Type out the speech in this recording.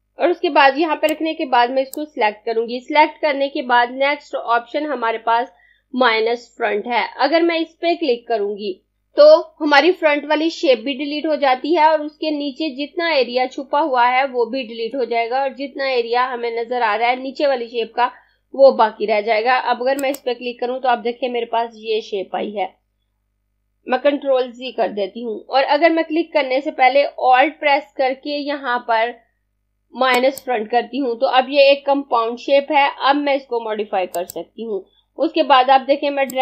और उसके बाद यहाँ पे रखने के बाद मैं इसको सिलेक्ट करूंगी। सिलेक्ट करने के बाद नेक्स्ट ऑप्शन हमारे पास माइनस फ्रंट है। अगर मैं इस पे क्लिक करूंगी तो हमारी फ्रंट वाली शेप भी डिलीट हो जाती है और उसके नीचे जितना एरिया छुपा हुआ है वो भी डिलीट हो जाएगा और जितना एरिया हमें नजर आ रहा है नीचे वाली शेप का वो बाकी रह जाएगा। अब अगर मैं इस पे क्लिक करूं तो आप देखिए मेरे पास ये शेप आई है। मैं Ctrl+Z कर देती हूँ और अगर मैं क्लिक करने से पहले Alt प्रेस करके यहाँ पर माइनस फ्रंट करती हूँ तो अब ये एक कंपाउंड शेप है। अब मैं इसको मॉडिफाई कर सकती हूँ। उसके बाद आप देखें मैं